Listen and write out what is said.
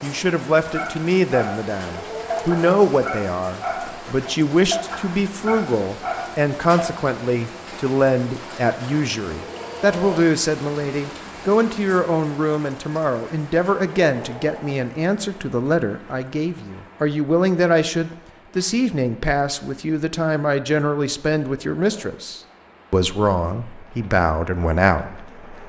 You should have left it to me then, madame, who know what they are. But you wished to be frugal, and consequently to lend at usury. That will do, said Milady. Go into your own room, and tomorrow endeavor again to get me an answer to the letter I gave you. Are you willing that I should this evening pass with you the time I generally spend with your mistress? Was wrong. He bowed and went out.